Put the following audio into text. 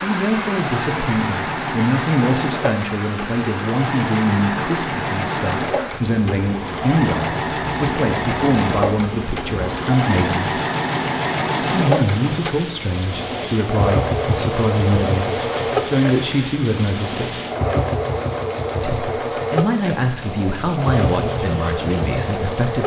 Example disappointment when nothing more substantial than a plate of wanton green and crisp-looking stuff resembling endive was placed before me by one of the picturesque handmaidens. "No not at all strange," she replied, with surprising evidence, showing that she too had noticed it. And might I ask of you how my watch and Mark's roommating affected